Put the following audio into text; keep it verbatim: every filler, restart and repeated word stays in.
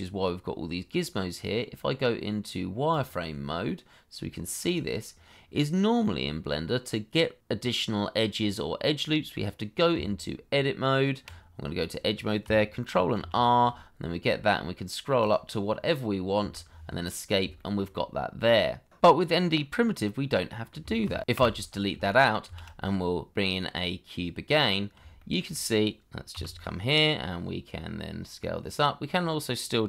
is why we've got all these gizmos here. If I go into wireframe mode, so we can see this, is normally in Blender to get additional edges or edge loops, we have to go into edit mode. I'm going to go to edge mode there, control and R, and then we get that and we can scroll up to whatever we want and then escape, and we've got that there. But with N D Primitive, we don't have to do that. If I just delete that out and we'll bring in a cube again, you can see, let's just come here and we can then scale this up. We can also still